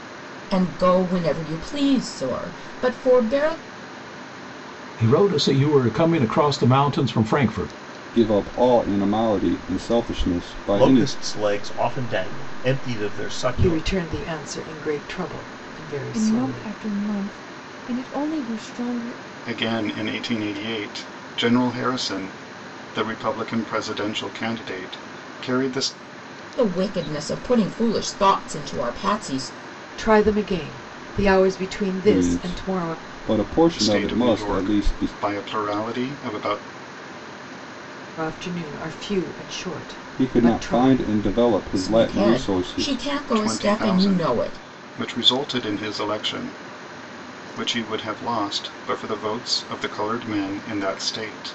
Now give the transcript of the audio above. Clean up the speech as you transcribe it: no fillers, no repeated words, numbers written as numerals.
And go whenever you please, sir, but forbear. He wrote us that you were coming across the mountains from Frankfurt. Give up all animality and selfishness by Locusts' legs often dangle, emptied of their succulent. He returned the answer in great trouble and very slowly. Month after month, and it only grew stronger. Again in 1888, General Harrison, the Republican presidential candidate, carried this. The wickedness of putting foolish thoughts into our patsies. Try them again. The hours between this and tomorrow. But a portion of it must at least be by a plurality of about afternoon are few and short. He could not find and develop his Latin resources. She can't go a step and you know it. Which resulted in his election, which he would have lost but for the votes of the colored men in that state.